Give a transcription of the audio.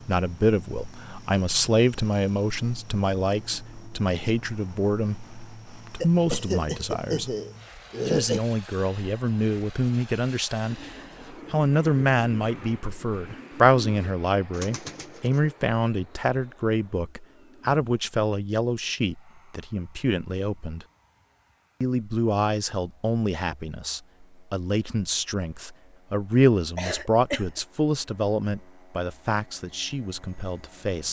Not a bit of will. I'm a slave to my emotions, to my likes, to my hatred of boredom, to most of my desires. She was the only girl he ever knew with whom he could understand how another man might be preferred. Browsing in her library, Amory found a tattered gray book, out of which fell a yellow sheet that he impudently opened. The steely blue eyes held only happiness, a latent strength. A realism was brought to its fullest development by the facts that she was compelled to face.